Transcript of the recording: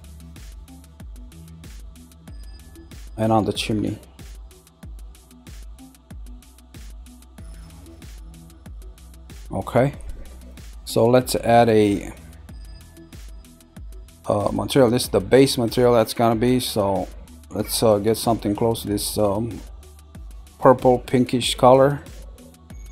and on the chimney. Okay, so let's add a material. This is the base material that's gonna be, so let's get something close to this purple pinkish color.